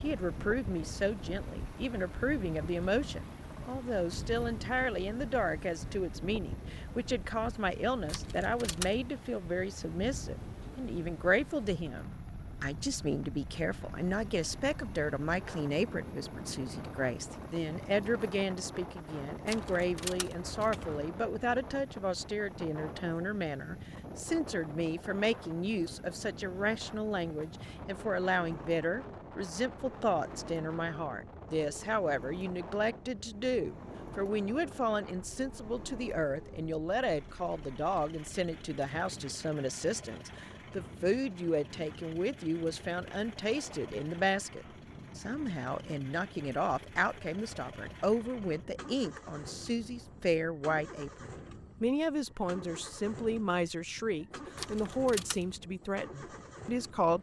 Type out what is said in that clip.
He had reproved me so gently, even approving of the emotion, although still entirely in the dark as to its meaning, which had caused my illness, that I was made to feel very submissive and even grateful to him. "I just mean to be careful and not get a speck of dirt on my clean apron," whispered Susie to Grace. Then Edra began to speak again, and gravely and sorrowfully, but without a touch of austerity in her tone or manner, censured me for making use of such irrational language and for allowing bitter, resentful thoughts to enter my heart. This, however, you neglected to do, for when you had fallen insensible to the earth, and Yoletta had called the dog and sent it to the house to summon assistance, the food you had taken with you was found untasted in the basket. Somehow, in knocking it off, out came the stopper, and over went the ink on Susie's fair white apron. Many of his poems are simply miser's shrieks when the hoard seems to be threatened. It is called